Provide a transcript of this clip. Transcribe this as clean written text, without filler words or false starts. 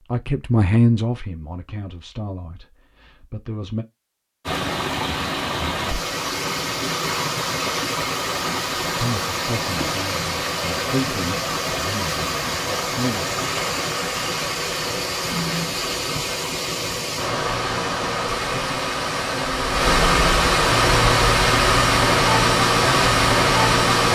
I kept my hands off him on account of Starlight, but there was...